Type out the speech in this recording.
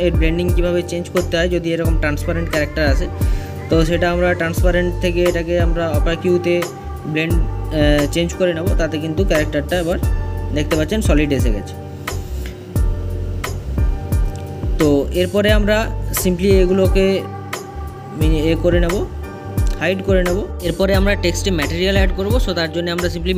এর ব্লেন্ডিং কীভাবে চেঞ্জ করতে হয় যদি এরকম ট্রান্সপারেন্ট ক্যারেক্টার আসে। তো সেটা আমরা ট্রান্সপারেন্ট থেকে এটাকে আমরা অপার কিউতে ব্লেন্ড চেঞ্জ করে নেব, তাতে কিন্তু ক্যারেক্টারটা এবার দেখতে পাচ্ছেন সলিড এসে গেছে। তো এরপরে আমরা সিম্পলি এগুলোকে করে নেব, হাইড করে নেব। এরপরে আমরা টেক্সটে ম্যাটেরিয়াল অ্যাড করব। সো তার জন্য আমরা সিম্পলি